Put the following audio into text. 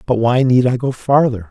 But why need I go farther?